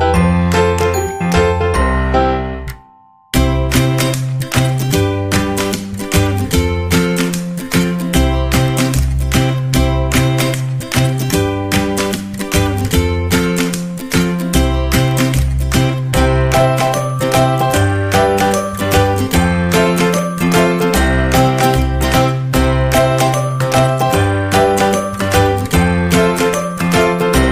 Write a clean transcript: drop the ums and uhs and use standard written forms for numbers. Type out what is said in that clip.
(no speech)